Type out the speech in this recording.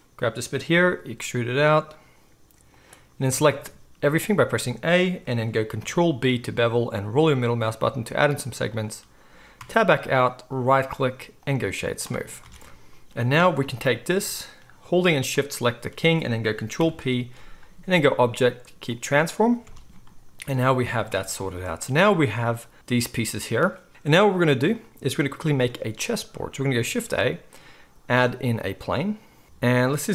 Grab this bit here, extrude it out, and then select everything by pressing A, and then go Control B to bevel and roll your middle mouse button to add in some segments. Tab back out, right click, and go Shade Smooth. And now we can take this, holding and Shift select the king, and then go Control P, and then go Object, keep Transform. And now we have that sorted out. So now we have these pieces here. And now what we're gonna do is we're gonna quickly make a chessboard. So we're gonna go Shift A, add in a plane, and let's